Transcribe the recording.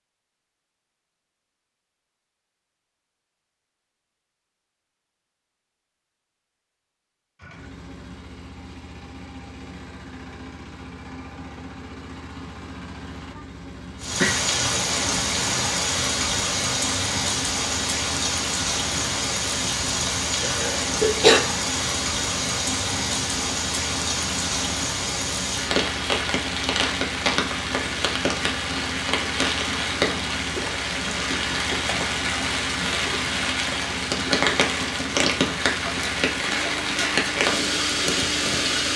(no speech)